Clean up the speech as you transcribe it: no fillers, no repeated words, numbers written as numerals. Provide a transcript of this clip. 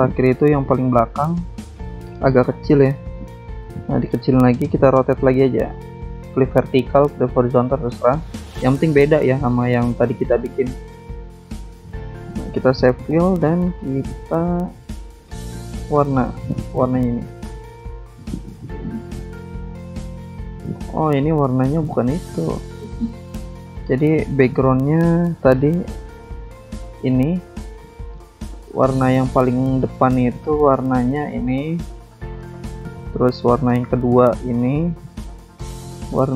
Terakhir itu yang paling belakang agak kecil ya. Nah, dikecilin lagi, kita rotate lagi aja. Flip vertikal, flip horizontal terserah. Yang penting beda ya sama yang tadi kita bikin. Nah, kita save file dan kita warna ini. Oh, ini warnanya bukan itu. Jadi backgroundnya tadi ini, warna yang paling depan itu warnanya ini, terus warna yang kedua ini, warna